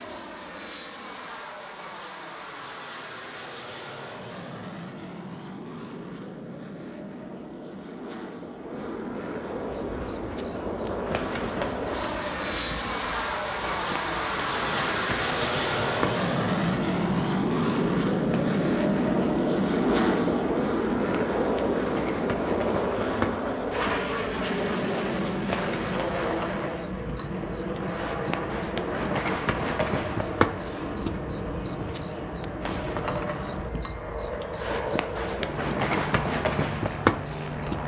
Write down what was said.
(no speech)